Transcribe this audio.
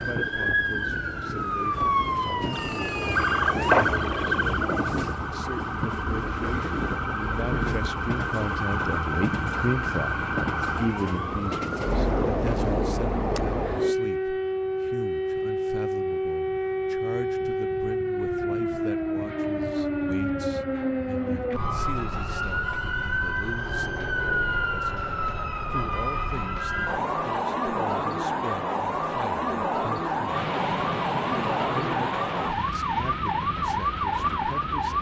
quite a far closer consideration of the certain differentiation in manifest screen content and latent screen thought, even in these parts of the desert settled down to sleep, huge, unfathomable, charged to the brim with life that watches, waits, and yet conceals itself in the lids of cold desolation. Through all things the universe curled and spread like fire in point form. The inordinate, its aggregates that were stupendous